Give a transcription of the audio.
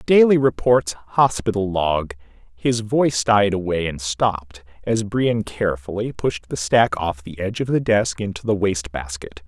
Daily reports, hospital log. His voice died away and stopped as Brian carefully pushed the stack off the edge of the desk into the wastebasket.